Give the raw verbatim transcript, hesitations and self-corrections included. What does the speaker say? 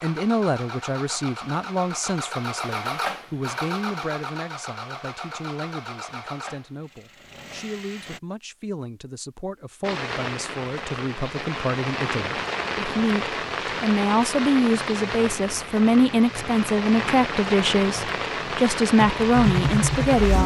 And in a letter which I received not long since from this lady, who was gaining the bread of an exile by teaching languages in Constantinople, she alludes with much feeling to the support afforded by Miss Fuller to the Republican party in Italy. If meat, and may also be used as a basis for many inexpensive and attractive dishes, just as macaroni and spaghetti are.